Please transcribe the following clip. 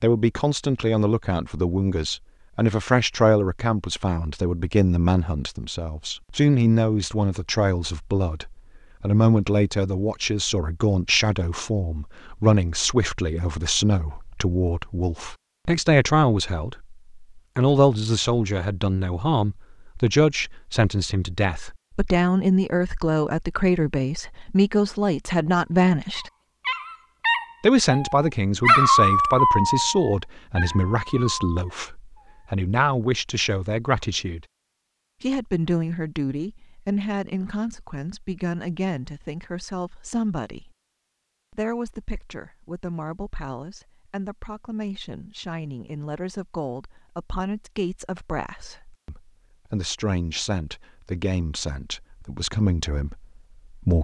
They would be constantly on the lookout for the Woongas, and if a fresh trail or a camp was found, they would begin the manhunt themselves. Soon he nosed one of the trails of blood, and a moment later the watchers saw a gaunt shadow form running swiftly over the snow toward Wolf. Next day a trial was held, and although the soldier had done no harm, the judge sentenced him to death. But down in the earth glow at the crater base, Meeko's lights had not vanished. They were sent by the kings who had been saved by the prince's sword and his miraculous loaf, and who now wished to show their gratitude. She had been doing her duty, and had in consequence begun again to think herself somebody. There was the picture with the marble palace, and the proclamation shining in letters of gold upon its gates of brass. And the strange scent, the game scent, that was coming to him more